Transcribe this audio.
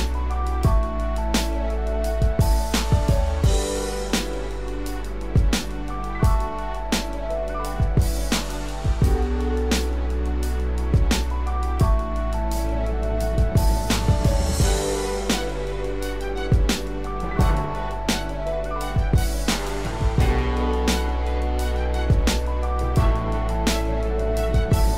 (no speech)